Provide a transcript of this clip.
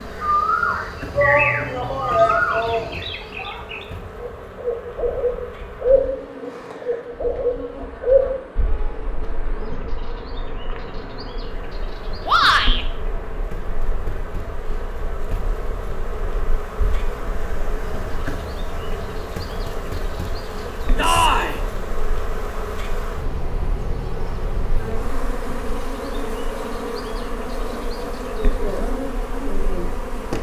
(no speech)